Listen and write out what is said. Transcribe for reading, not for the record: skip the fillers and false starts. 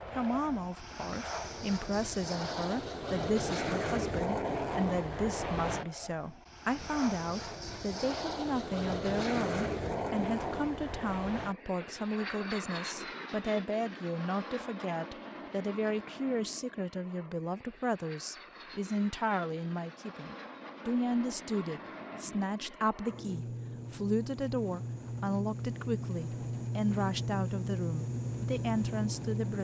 Her mom, of course, impresses on her that this is her husband and that this must be so. I found out that they had nothing of their own and had come to town upon some legal business, but I beg you not to forget that a very curious secret of your beloved brother's is entirely in my keeping." Dunya understood it, snatched up the key, flew to the door, unlocked it quickly, and rushed out of the room. The entrance to the